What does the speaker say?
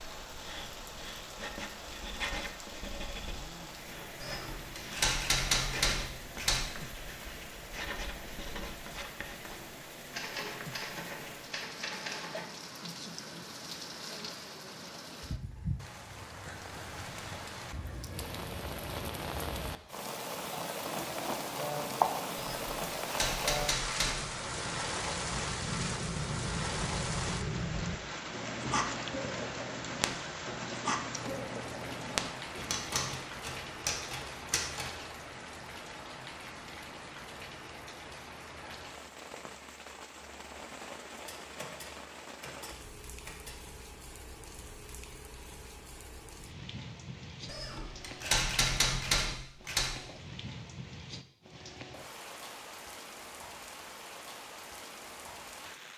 (no speech)